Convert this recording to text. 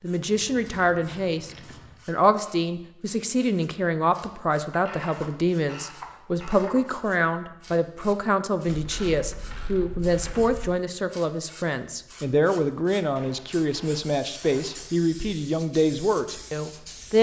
The magician retired in haste, and Augustine, who succeeded in carrying off the prize without the help of the demons, was publicly crowned by the proconsul Vindicius, who from thenceforth joined the circle of his friends. And there, with a grin on his curious mismatched face, he repeated young Dave's words.